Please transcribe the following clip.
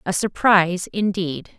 A surprise indeed.